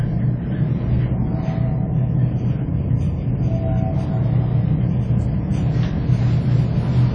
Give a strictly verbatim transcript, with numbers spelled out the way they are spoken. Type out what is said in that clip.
(no speech)